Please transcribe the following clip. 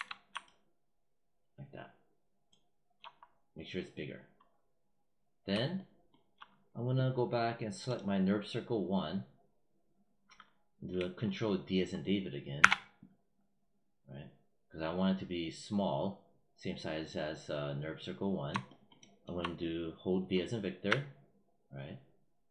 Like that. Make sure it's bigger. Then I'm gonna go back and select my NURB circle 1. Do a Control D as in David again, right? Because I want it to be small, same size as NURB circle 1. I'm going to hold V as in Victor, right?